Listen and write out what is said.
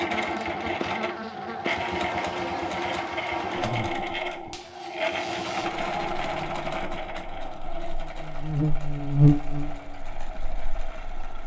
(no speech)